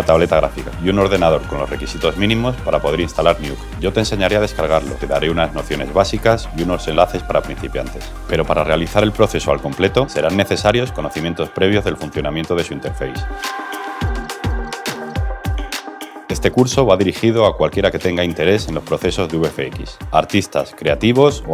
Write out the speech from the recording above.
Tableta gráfica y un ordenador con los requisitos mínimos para poder instalar Nuke. Yo te enseñaré a descargarlo, te daré unas nociones básicas y unos enlaces para principiantes. Pero para realizar el proceso al completo serán necesarios conocimientos previos del funcionamiento de su interface. Este curso va dirigido a cualquiera que tenga interés en los procesos de VFX, artistas, creativos o